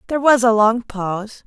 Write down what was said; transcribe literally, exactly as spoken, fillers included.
There was a long pause.